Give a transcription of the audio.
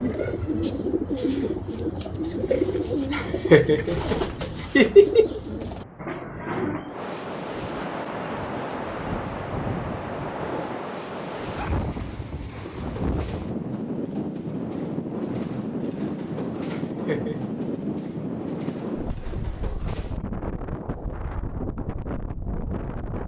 (no speech)